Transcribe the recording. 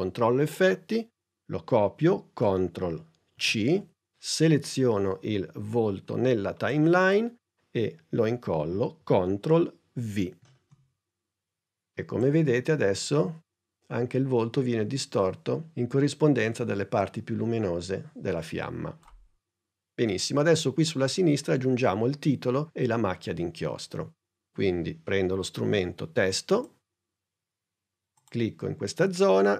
Controllo effetti, lo copio, CTRL C, seleziono il volto nella timeline e lo incollo, CTRL V. E come vedete adesso anche il volto viene distorto in corrispondenza delle parti più luminose della fiamma. Benissimo, adesso qui sulla sinistra aggiungiamo il titolo e la macchia d'inchiostro. Quindi prendo lo strumento testo, clicco in questa zona,